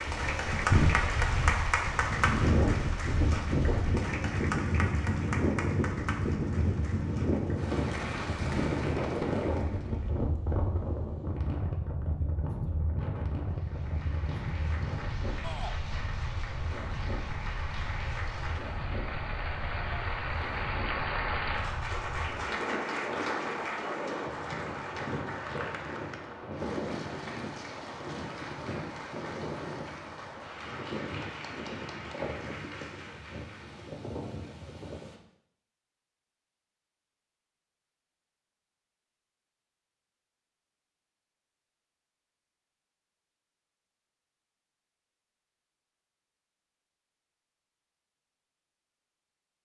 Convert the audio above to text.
(no speech)